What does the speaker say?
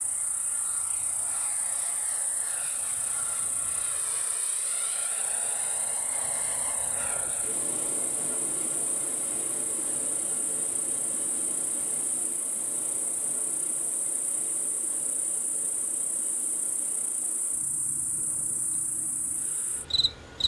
(no speech)